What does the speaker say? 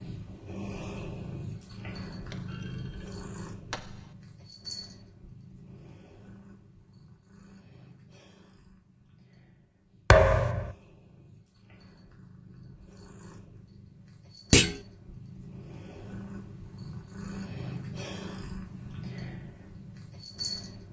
(no speech)